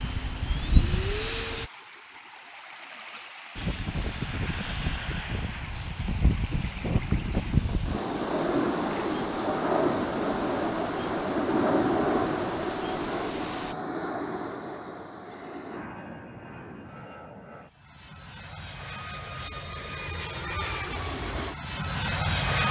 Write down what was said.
(no speech)